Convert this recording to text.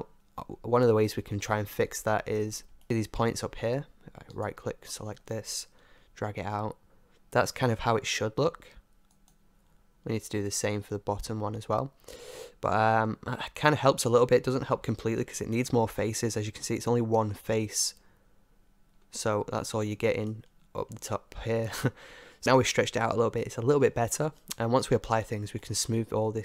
one of the ways we can try and fix that is these points up here. Right click, select this, drag it out. That's kind of how it should look. We need to do the same for the bottom one as well. But it kind of helps a little bit. It doesn't help completely because it needs more faces. As you can see, it's only one face. So that's all you're getting up the top here. Now we've stretched it out a little bit. It's a little bit better. And once we apply things, we can smooth all this